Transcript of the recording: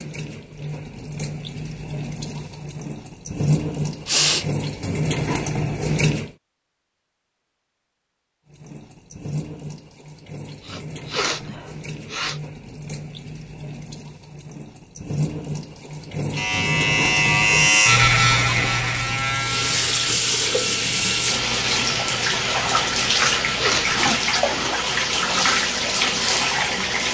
(no speech)